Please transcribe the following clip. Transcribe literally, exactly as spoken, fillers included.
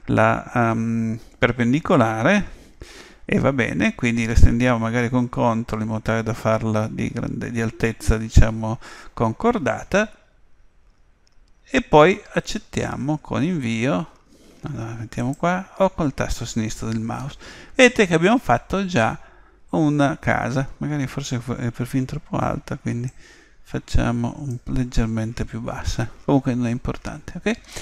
la um, perpendicolare, e va bene, quindi le stendiamo magari con CTRL in modo tale da farla di, grande, di altezza, diciamo, concordata, e poi accettiamo con invio. Allora, mettiamo qua o col tasto sinistro del mouse. Vedete che abbiamo fatto già una casa, magari forse è perfino troppo alta, quindi facciamo un, leggermente più bassa, comunque non è importante, ok?